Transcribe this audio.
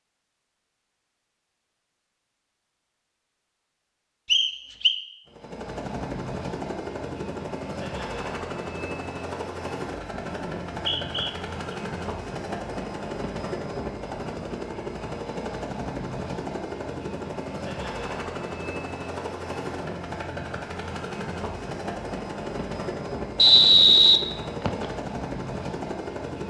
(no speech)